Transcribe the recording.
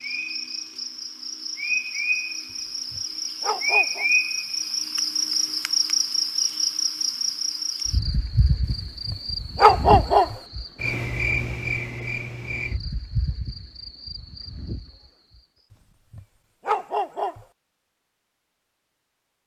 (no speech)